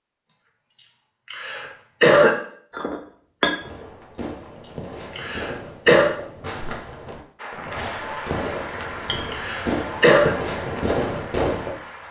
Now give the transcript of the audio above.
(no speech)